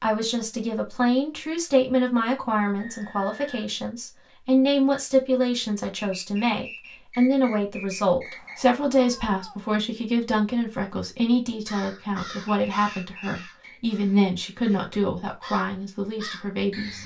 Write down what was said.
I was just to give a plain, true statement of my acquirements and qualifications, and name what stipulations I chose to make, and then await the result. Several days passed before she could give Duncan and Freckles any detailed account of what had happened to her. Even then, she could not do it without crying as the least of her babies.